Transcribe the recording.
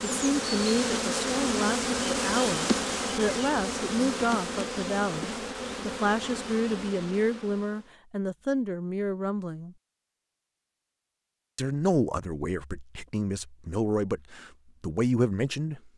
It seemed to me that the storm lasted for hours, but at last it moved off up the valley. The flashes grew to be a mere glimmer, and the thunder mere rumbling. Is there no other way of protecting Miss Milroy but the way you have mentioned?